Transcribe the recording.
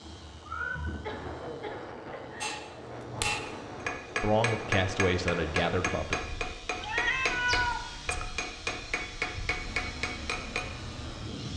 Throng of castaways that had gathered above them.